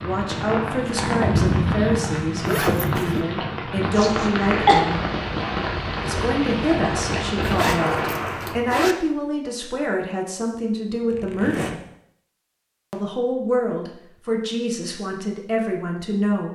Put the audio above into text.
Watch out for the scribes and the Pharisees, he told Peter, and don't be like them. It's going to hit us, she called out, and I would be willing to swear it had something to do with the murder. The whole world, for Jesus wanted everyone to know.